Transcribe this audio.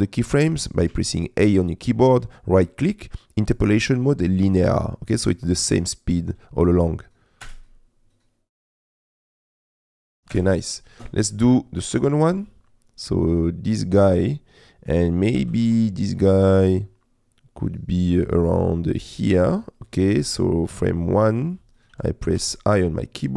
the keyframes by pressing A on your keyboard, right click, interpolation mode linear. Okay, so it's the same speed all along. Okay, nice. Let's do the second one. So this guy, and maybe this guy could be around here. Okay, so frame 1, I press I on my keyboard.